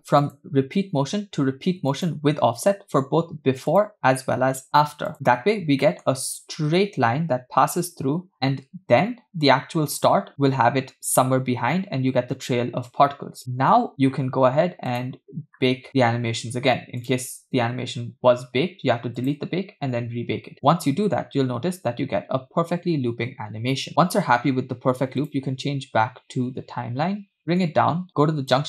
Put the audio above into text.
from repeat motion to repeat motion with offset for both before as well as after. That way we get a straight line that passes through, and then the actual start will have it somewhere behind and you get the trail of particles. Now you can go ahead and bake the animations again. In case the animation was baked, you have to delete the bake and then rebake it. Once you do that, you'll notice that you get a perfectly looping animation. Once you're happy with the perfect loop, you can change back to the timeline, bring it down, go to the junction